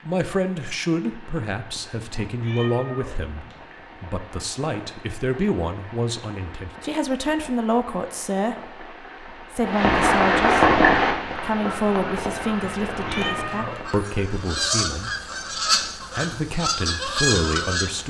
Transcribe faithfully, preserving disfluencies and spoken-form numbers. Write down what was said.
My friend should, perhaps, have taken you along with him, but the slight, if there be one, was unintentional. She has returned from the law courts, sir, said one of the soldiers, coming forward with his fingers lifted to his cap. Or capable seaman, and the captain thoroughly understood.